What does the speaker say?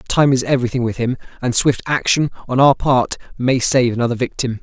Time is everything with him, and swift action on our part may save another victim.